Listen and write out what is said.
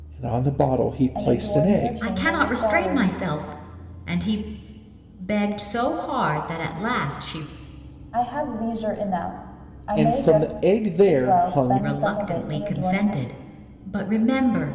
And on the bottle he placed an egg. I cannot restrain myself. And he begged so hard that at last she... I have leisure enough. And from the egg there hung... reluctantly consented. But remember,